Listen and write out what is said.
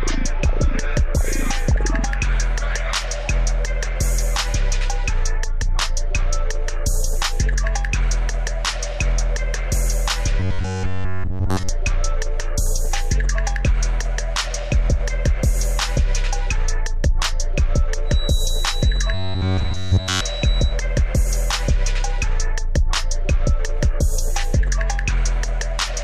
(no speech)